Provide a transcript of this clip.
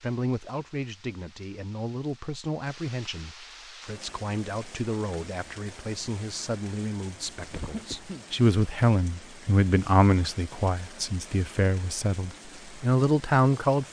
Trembling with outraged dignity and no little personal apprehension, Fritz climbed out to the road after replacing his suddenly removed spectacles. She was with Helen, who had been ominously quiet since the affair was settled. In a little town called